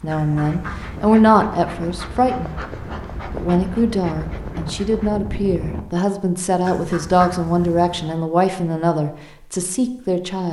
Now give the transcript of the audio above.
now and then, and were not at first frightened. But when it grew dark, and she did not appear, the husband set out with his dogs in one direction and the wife in another, to seek their child.